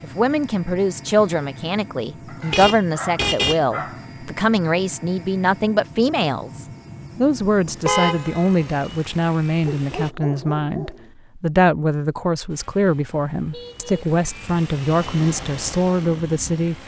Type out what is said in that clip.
If women can produce children mechanically and govern the sex at will, the coming race need be nothing but females. Those words decided the only doubt which now remained in the captain's mind, the doubt whether the course was clear before him. The thick west front of York Minster soared over the city,